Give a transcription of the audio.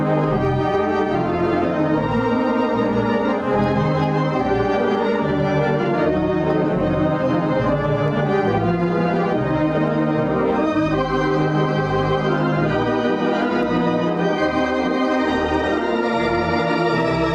(no speech)